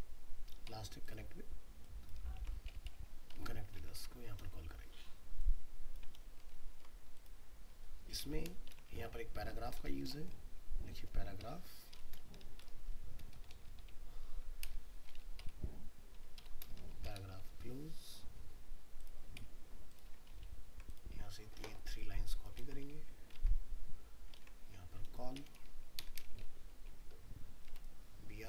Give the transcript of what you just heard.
Last connect with us को यहाँ पर कॉल करेंगे। इसमें यहाँ पर एक पैराग्राफ का यूज है, देखिए पैराग्राफ क्लोज, यहाँ से ये 3 लाइंस कॉपी करेंगे, यहाँ पर कॉल br